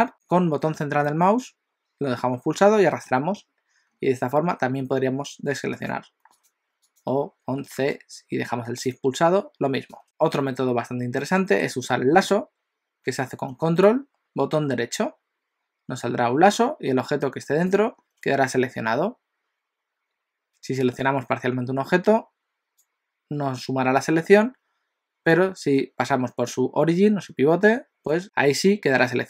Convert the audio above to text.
con botón central del mouse, lo dejamos pulsado y arrastramos. Y de esta forma también podríamos deseleccionar. O con C y dejamos el Shift pulsado, lo mismo. Otro método bastante interesante es usar el lazo, que se hace con control, botón derecho. Nos saldrá un lazo y el objeto que esté dentro quedará seleccionado. Si seleccionamos parcialmente un objeto, nos sumará la selección, pero si pasamos por su origin o su pivote, pues ahí sí quedará seleccionado.